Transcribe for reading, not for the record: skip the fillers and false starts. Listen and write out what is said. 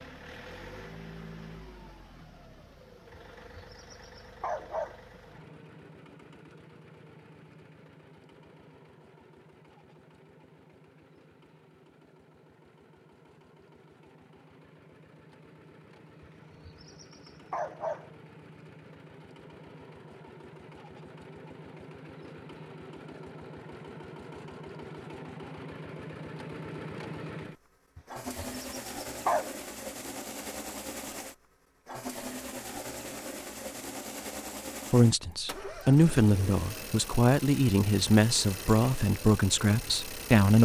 For instance, a Newfoundland dog was quietly eating his mess of broth and broken scraps down an